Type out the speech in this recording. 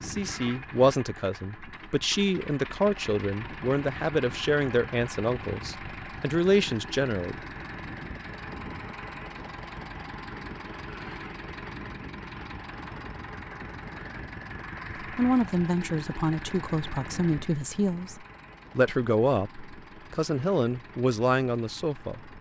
Cece wasn't a cousin, but she and the Carr children were in the habit of sharing their aunts and uncles, and relations generally. When one of them ventures upon a too close proximity to his heels, let her go up, Cousin Helen was lying on the sofa,